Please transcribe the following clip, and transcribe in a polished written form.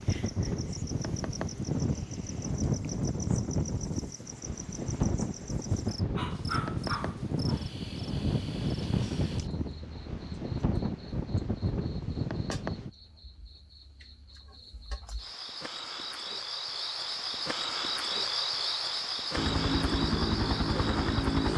(no speech)